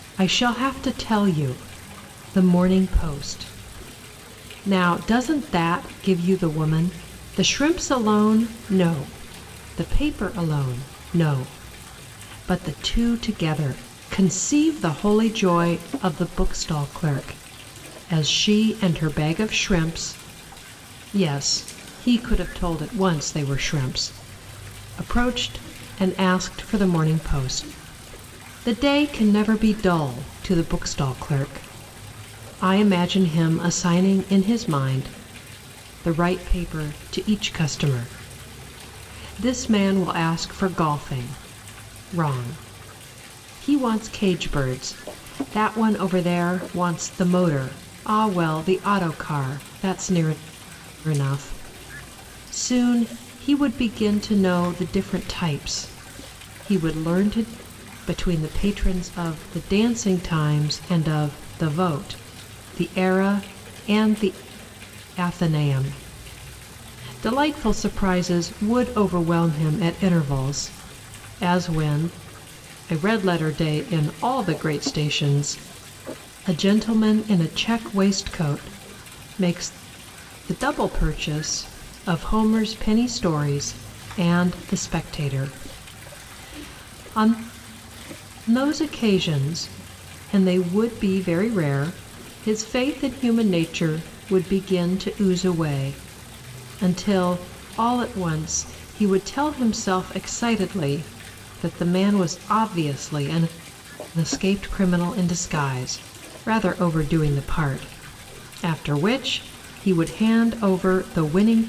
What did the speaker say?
I shall have to tell you. The Morning Post. Now, doesn't that give you the woman? The shrimps alone, no. The paper alone, no. But the two together. Conceive the holy joy of the bookstall clerk, as she and her bag of shrimps, yes, he could have told at once they were shrimps, approached and asked for the Morning Post. The day can never be dull to the bookstall clerk. I imagine him assigning in his mind the right paper to each customer. This man will ask for golfing. Wrong. He wants cage birds. That one over there wants the motor. Ah, well, the auto car. That's near enough. Soon he would begin to know the different types. He would learn to between the patrons of the Dancing Times and of the Vote, the Era, and the Athenaeum. Delightful surprises would overwhelm him at intervals, as when, a red-letter day in all the great stations, a gentleman in a check waistcoat makes the double purchase of Homer's Penny Stories and The Spectator. On those occasions, and they would be very rare, his faith in human nature would begin to ooze away, until all at once he would tell himself excitedly that the man was obviously an escaped criminal in disguise, rather overdoing the part, after which he would hand over the winning